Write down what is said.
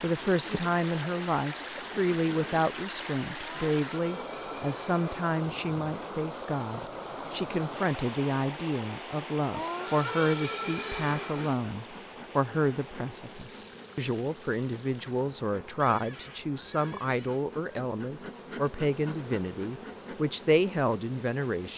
For the first time in her life, freely without restraint, bravely, as sometimes she might face God, she confronted the idea of love. For her, the steep path alone. For her, the precipice. Usual for individuals or a tribe to choose some idol or element or pagan divinity which they held in veneration